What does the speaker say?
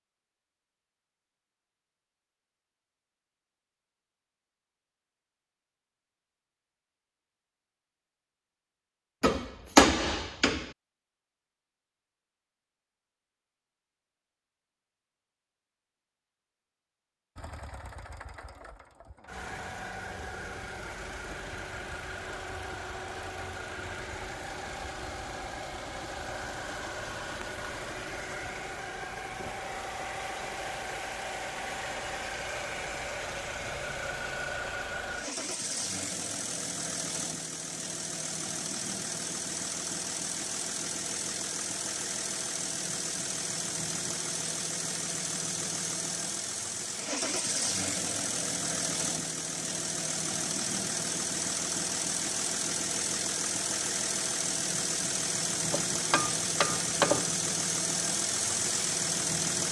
(no speech)